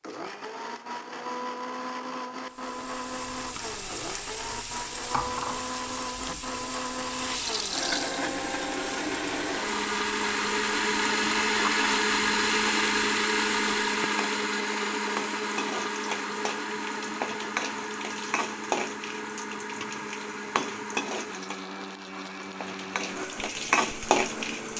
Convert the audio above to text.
(no speech)